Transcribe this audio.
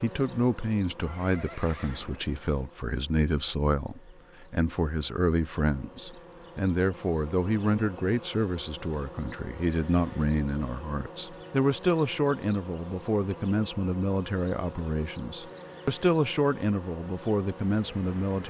He took no pains to hide the preference which he felt for his native soil and for his early friends, and therefore, though he rendered great services to our country, he did not reign in our hearts. There was still a short interval before the commencement of military operations.